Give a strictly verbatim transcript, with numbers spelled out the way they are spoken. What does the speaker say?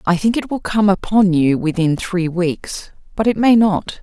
I think it will come upon you within three weeks, but it may not.